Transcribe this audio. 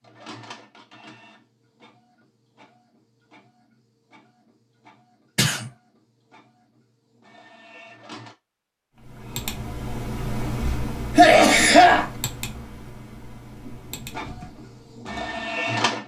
(no speech)